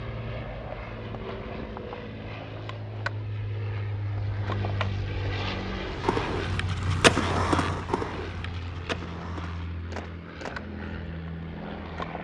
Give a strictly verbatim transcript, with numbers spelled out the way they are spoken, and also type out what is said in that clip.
(no speech)